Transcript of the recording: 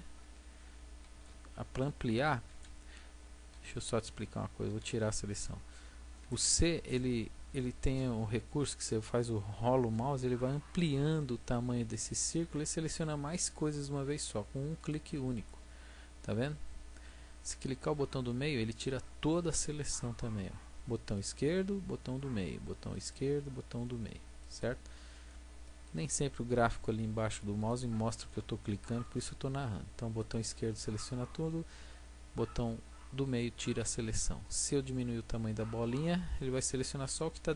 Para ampliar, deixa eu só te explicar uma coisa, vou tirar a seleção. O C, ele tem o recurso que você faz, rola o mouse, ele vai ampliando o tamanho desse círculo e seleciona mais coisas de uma vez só, com um clique único. Tá vendo? Se clicar o botão do meio, ele tira toda a seleção também. Ó. Botão esquerdo, botão do meio, botão esquerdo, botão do meio, certo? Nem sempre o gráfico ali embaixo do mouse mostra que eu estou clicando, por isso eu estou narrando. Então, botão esquerdo seleciona tudo, botão do meio tira a seleção. Se eu diminuir o tamanho da bolinha, ele vai selecionar só o que está